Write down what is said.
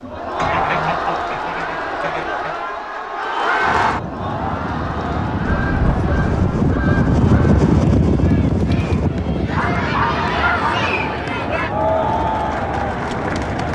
(no speech)